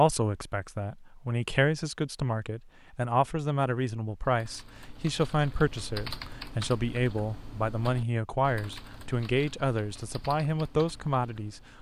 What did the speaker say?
also expects that, when he carries his goods to market and offers them at a reasonable price, he shall find purchasers, and shall be able, by the money he acquires, to engage others to supply him with those commodities